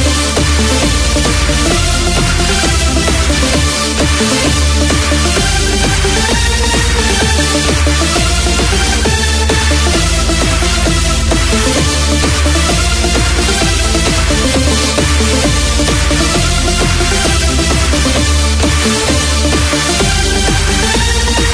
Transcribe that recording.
(no speech)